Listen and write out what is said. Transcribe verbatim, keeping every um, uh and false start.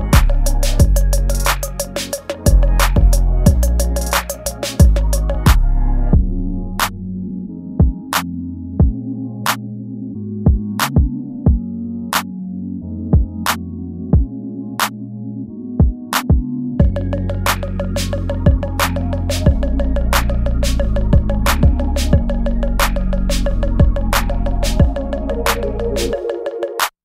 (no speech)